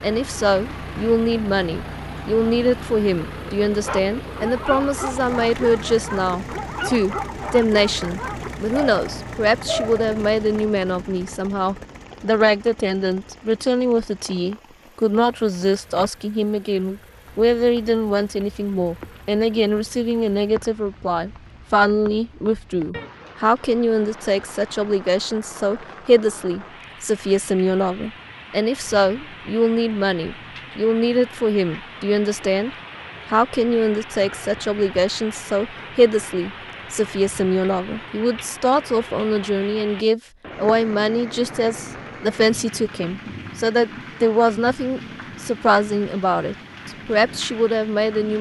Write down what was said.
And if so, you will need money. You will need it for him. Do you understand? And the promises I made her just now. 2. Damnation. But who knows? Perhaps she would have made a new man of me somehow. The ragged attendant, returning with the tea, could not resist asking him again whether he didn't want anything more, and again receiving a negative reply, finally withdrew. How can you undertake such obligations so heedlessly, Sofia Semyonovna? And if so, you will need money. You will need it for him. Do you understand? How can you undertake such obligations so heedlessly, Sofia Semyonovna? He would start off on a journey and give away money just as the fancy took him, so that there was nothing surprising about it. Perhaps she would have made a new